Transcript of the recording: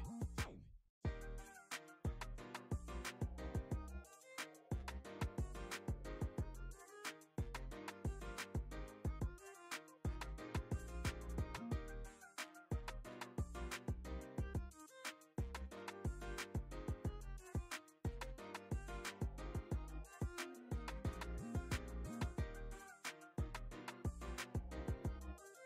(no speech)